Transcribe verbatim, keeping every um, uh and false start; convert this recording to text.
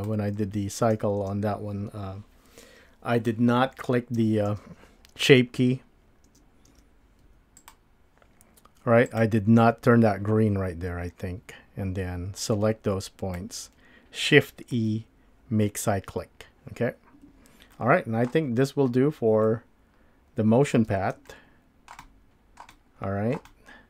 when I did the cycle on that one. Uh, I did not click the uh, shape key. Right, I did not turn that green right there, I think. And then select those points. Shift E makes I click. Okay. All right, and I think this will do for the motion path. All right.